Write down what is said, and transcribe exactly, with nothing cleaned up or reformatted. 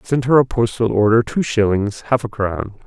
sent her a postal order two shillings, half a crown.